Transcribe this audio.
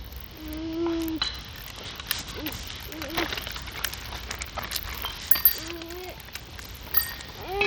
(no speech)